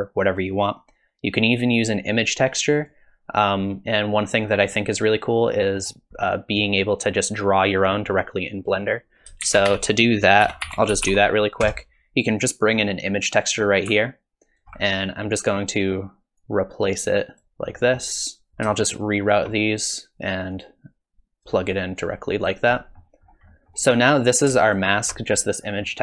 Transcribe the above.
whatever you want. You can even use an image texture. And one thing that I think is really cool is being able to just draw your own directly in Blender. So to do that, I'll just do that really quick. You can just bring in an image texture right here, and I'm just going to replace it like this, and I'll just reroute these and plug it in directly like that. So now this is our mask, just this image